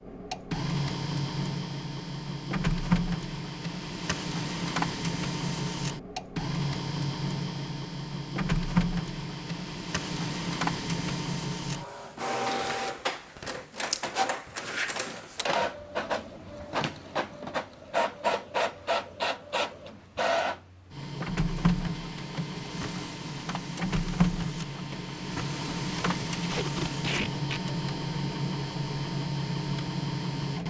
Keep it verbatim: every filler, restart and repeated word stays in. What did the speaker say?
(no speech)